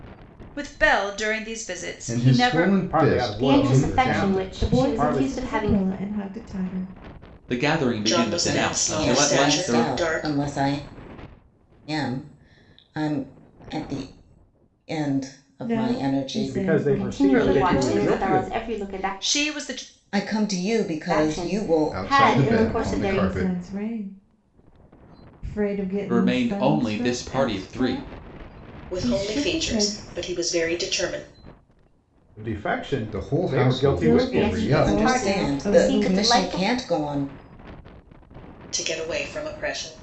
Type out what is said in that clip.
With Belle, during these visits, and he never... The anxious affection which the boy is accused of having... and hugged it tighter. The gathering begins to thin out until at last dark. Unless I am. I'm at the end of my energy. Because they continually watching Isabella's every look and action. She was the... I come to you because you will... Outside the bed, on the carpet. Afraid of getting... Remained only this party of 3. With homely features, but he was very determined. The defection, the whole house guilty was understand. The commission can't go on. To get away from oppression.